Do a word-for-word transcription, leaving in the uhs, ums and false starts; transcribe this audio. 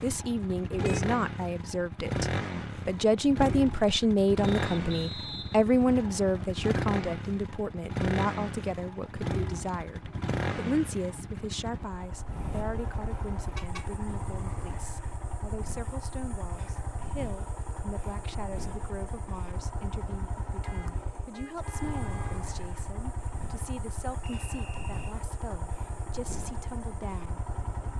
This evening it was not I observed it, but judging by the impression made on the company, everyone observed that your conduct and deportment were not altogether what could be desired. But Lynceus, with his sharp eyes, had already caught a glimpse of him bringing the Golden Fleece, although several stone walls, a hill, and the black shadows of the Grove of Mars intervened between. Could you help smiling, Prince Jason, to see the self-conceit of that last fellow, just as he tumbled down?